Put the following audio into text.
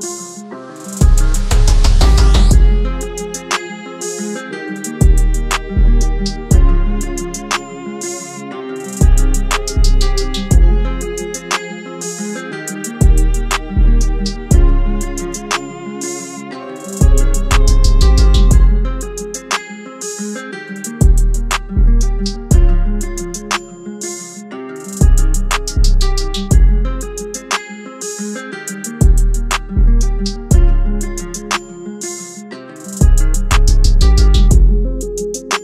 (no speech)